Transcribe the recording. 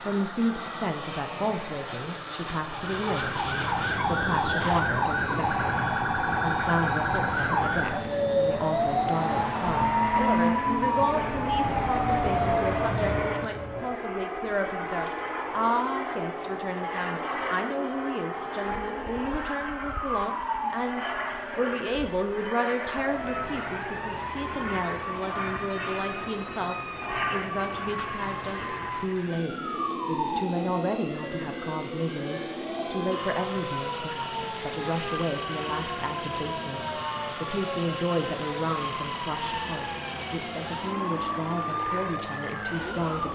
From the soothed sense of that Volkswagen she passed to the wheelers, to the plash of water against the vessel, and the sound of a footstep on the deck, and the awful starlit sky. However, he resolved to lead the conversation to a subject which might possibly clear up his doubts. "Ah, yes," returned the Count, "I know who he is. Gentlemen, will you return to the salon? And were he able, he would rather tear him to pieces with his teeth and nails than let him enjoy the life he himself is about to be deprived of." Too late. It was too late already not to have caused misery. Too late for everything, perhaps, but to rush away from the last act of baseness, the tasting of joys that were wrung from crushed hearts. That the feeling which draws us toward each other is too strong to